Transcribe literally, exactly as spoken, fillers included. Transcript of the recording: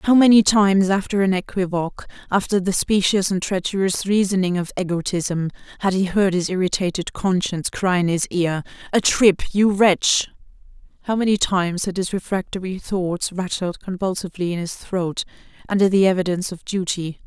How many times after an equivoque, after the specious and treacherous reasoning of egotism, had he heard his irritated conscience cry in his ear, "A trip, you wretch!" How many times had his refractory thoughts rattled convulsively in his throat, under the evidence of duty,